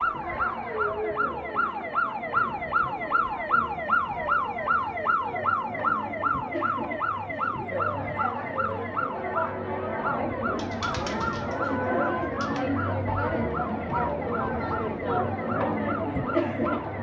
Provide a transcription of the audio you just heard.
(no speech)